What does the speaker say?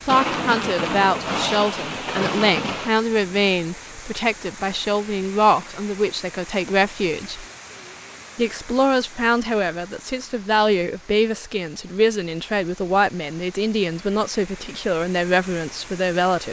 Clark hunted about for shelter, and at length found a ravine protected by shelving rocks under which they could take refuge. The explorers found, however, that since the value of beaver skins had risen in trade with the white men, these Indians were not so particular in their reverence for their relatives.